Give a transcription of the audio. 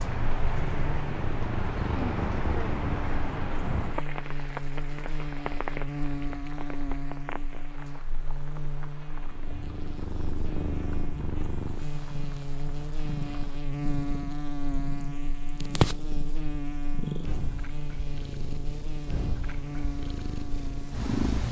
(no speech)